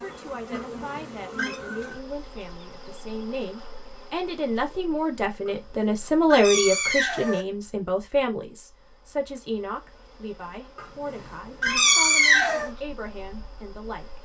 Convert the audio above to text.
To identify that the New England family of the same name ended in nothing more definite than a similarity of Christian names in both families, such as Enoch, Levi, Mordecai, Solomon, Abraham, and the like.